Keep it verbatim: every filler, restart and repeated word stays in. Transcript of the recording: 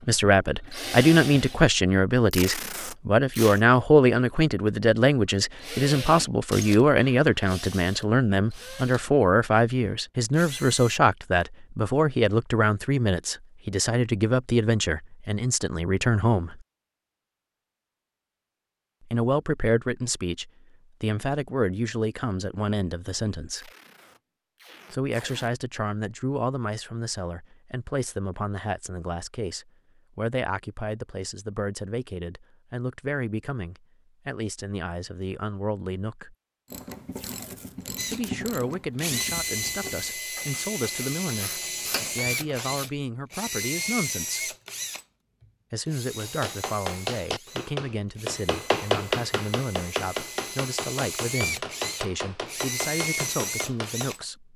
Mister Rapid, I do not mean to question your abilities, but if you are now wholly unacquainted with the dead languages, it is impossible for you or any other talented man to learn them under four or five years." His nerves were so shocked that, before he had looked around three minutes, he decided to give up the adventure and instantly return home. In a well-prepared written speech, the emphatic word usually comes at one end of the sentence. So he exercised a charm that drew all the mice from the cellar and placed them upon the hats in the glass case, where they occupied the places the birds had vacated and looked very becoming, at least in the eyes of the unworldly Knook. "To be sure, wicked men shot and stuffed us and sold us to the milliner. The idea of our being her property is nonsense." As soon as it was dark the following day, he came again to the city, and on passing the millinery shop, noticed a light within. Patient, he decided to consult the king of the Knooks.